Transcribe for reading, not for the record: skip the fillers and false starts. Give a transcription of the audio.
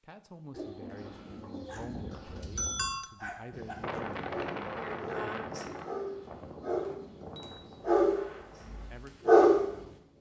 Cats almost vary from home to prey to be either literally or figuratively harmless. Ever feel that way?